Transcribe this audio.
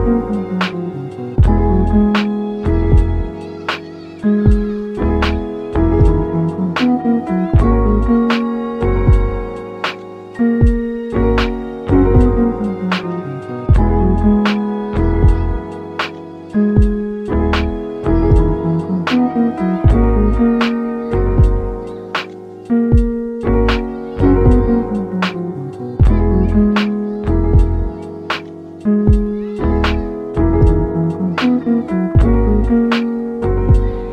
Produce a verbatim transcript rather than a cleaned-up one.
(no speech)